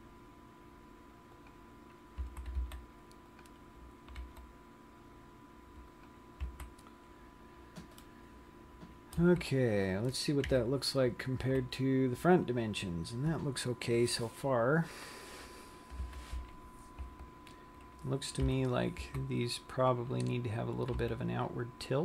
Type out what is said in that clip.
Okay, let's see what that looks like compared to the front dimensions, and that looks okay so far. Looks to me like these probably need to have a little bit of an outward tilt.